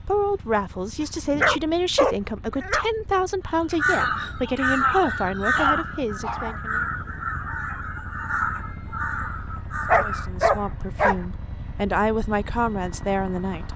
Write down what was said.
Poor old Raffles used to say that she diminished his income a good £10,000 a year by getting in her fine work ahead of his, explained Henry, moist in the swamp perfume, and I with my comrades there in the night.